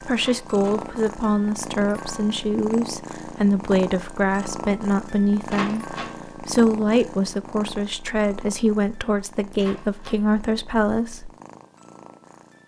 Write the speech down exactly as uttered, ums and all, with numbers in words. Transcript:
Precious gold was upon the stirrups and shoes, and the blade of grass bent not beneath them. So light was the courser's tread as he went towards the gate of King Arthur's palace.